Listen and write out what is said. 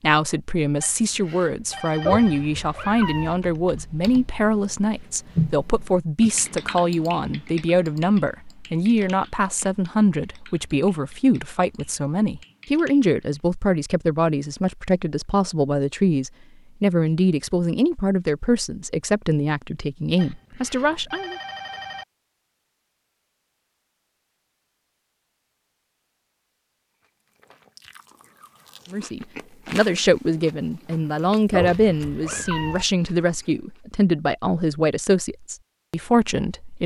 "Now," said Priamus, "cease your words, for I warn you ye shall find in yonder woods many perilous knights. They'll put forth beasts to call you on, they be out of number, and ye are not past 700, which be over few to fight with so many." Few were injured, as both parties kept their bodies as much protected as possible by the trees, never indeed exposing any part of their persons, except in the act of taking aim. As to rush, mercy. Another shout was given, and La Longue Carabine was seen rushing to the rescue, attended by all his white associates. He fortuned